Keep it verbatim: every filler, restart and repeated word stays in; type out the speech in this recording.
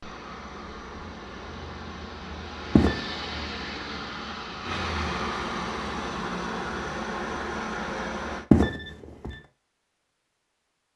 (no speech)